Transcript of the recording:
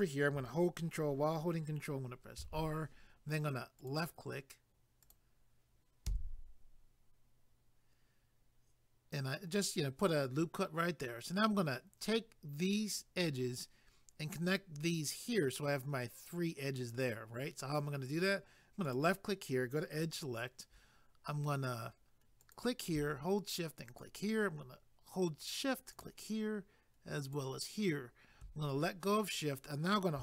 here, I'm going to hold control. While holding control, I'm going to press R, then I'm going to left click. And I just, put a loop cut right there. So now I'm going to take these edges and connect these here. So I have my 3 edges there, right? So how am I going to do that? I'm going to left click here, go to edge select. I'm going to click here, hold shift and click here. I'm going to hold shift, click here, as well as here. I'm going to let go of shift, and now I'm going to